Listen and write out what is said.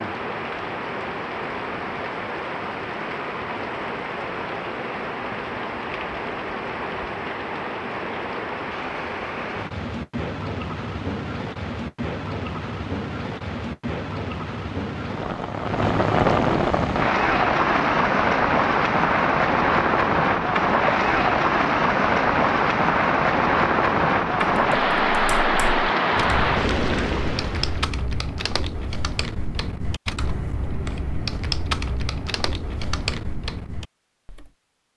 (no speech)